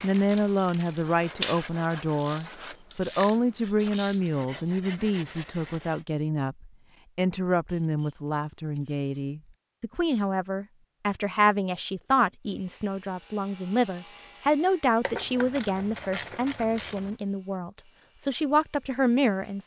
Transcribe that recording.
Nanine alone had the right to open our door, but only to bring in our mules, and even these we took without getting up, interrupting them with laughter and gaiety. The Queen, however, after having, as she thought, eaten Snowdrop's lungs and liver, had no doubt that she was again the first and fairest woman in the world, so she walked up to her mirror and